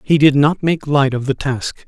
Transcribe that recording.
He did not make light of the task.